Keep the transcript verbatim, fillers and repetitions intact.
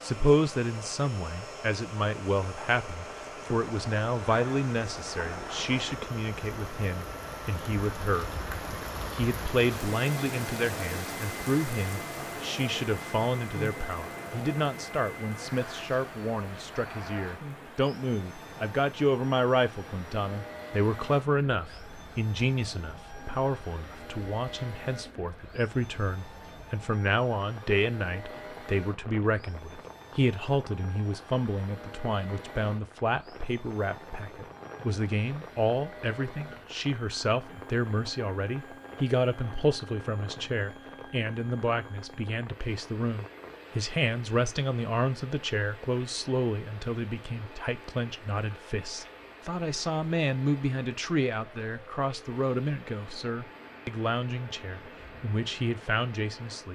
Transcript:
Suppose that in some way, as it might well have happened, for it was now vitally necessary that she should communicate with him, and he with her, he had played blindly into their hands, and through him she should have fallen into their power. He did not start when Smith's sharp warning struck his ear. "Don't move. I've got you over my rifle, Quintana." They were clever enough, ingenious enough, powerful enough to watch him henceforth at every turn, and from now on, day and night, they were to be reckoned with. He had halted and he was fumbling at the twine which bound the flat, paper-wrapped packet. Was the game, all, everything, she herself, at their mercy already? He got up impulsively from his chair, and in the blackness began to pace the room. His hands, resting on the arms of the chair, closed slowly until they became tight-clenched, knotted fists. "Thought I saw a man move behind a tree out there across the road a minute ago, sir." A big lounging chair, in which he had found Jason asleep,